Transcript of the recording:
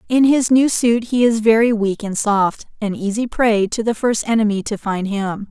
In his new suit, he is very weak and soft, an easy prey to the first enemy to find him.